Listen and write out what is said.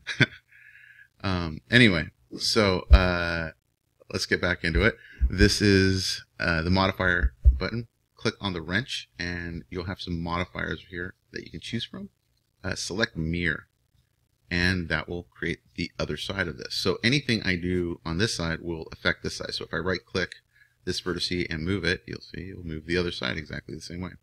Anyway, so let's get back into it. This is the modifier button. Click on the wrench and you'll have some modifiers here that you can choose from. Select mirror, and that will create the other side of this. So anything I do on this side will affect this side. So if I right click this vertex and move it, you'll see it will move the other side exactly the same way.